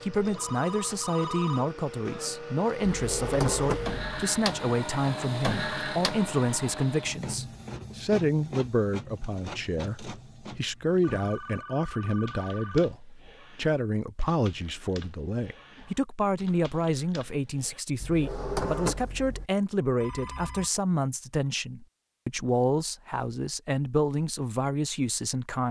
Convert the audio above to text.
He permits neither society nor coteries, nor interests of any sort, to snatch away time from him or influence his convictions. Setting the bird upon a chair, he scurried out and offered him a $1 bill, chattering apologies for the delay. He took part in the uprising of 1863, but was captured and liberated after some months' detention, which walls, houses, and buildings of various uses and kinds.